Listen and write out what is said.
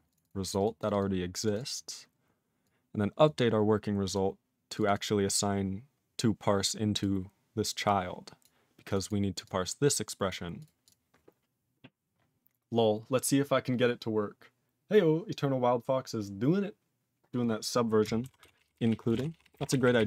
result that already exists, and then update our working result to actually assign to parse into this child, because we need to parse this expression. Lol, let's see if I can get it to work. Heyo, Eternal Wild Fox is doing it. Doing that subversion, including. That's a great idea.